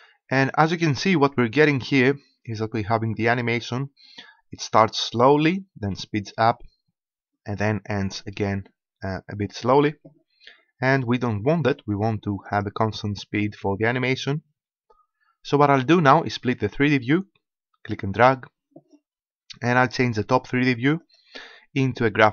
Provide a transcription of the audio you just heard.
And as you can see, what we're getting here is that we're having the animation. It starts slowly, then speeds up, and then ends again a bit slowly. And we don't want that. We want to have a constant speed for the animation. So what I'll do now is split the 3D view, click and drag, and I'll change the top 3D view into a graph